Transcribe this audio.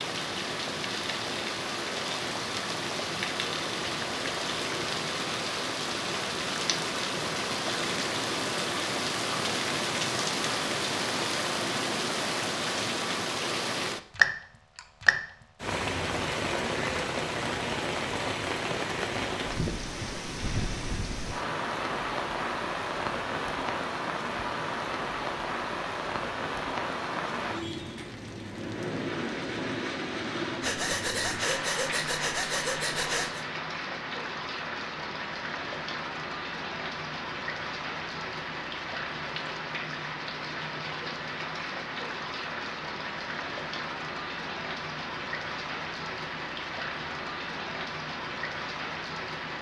(no speech)